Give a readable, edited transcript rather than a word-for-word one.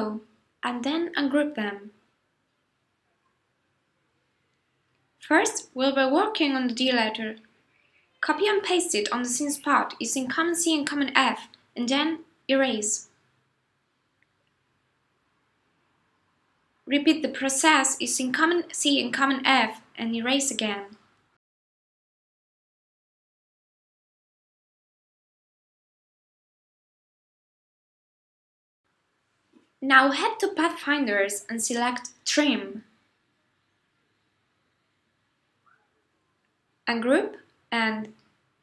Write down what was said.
and then ungroup them. First, we'll be working on the D letter. Copy and paste it on the same spot using Command C and Command F, and then erase. Repeat the process using Command C and Command F and erase again. Now head to Pathfinders and select Trim. Ungroup and